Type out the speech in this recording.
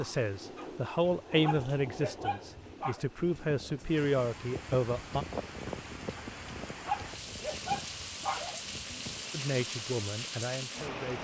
says the whole aim of her existence is to prove her superiority over natured woman, and I am so grateful